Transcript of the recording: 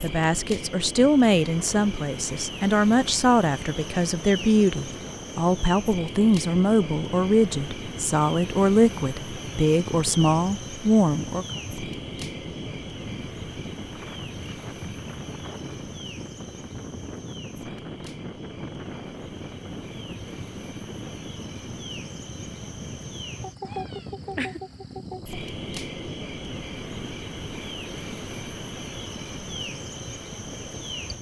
The baskets are still made in some places and are much sought after because of their beauty. All palpable things are mobile or rigid, solid or liquid, big or small, warm or cold.